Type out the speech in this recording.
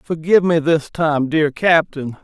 Forgive me this time, dear Captain.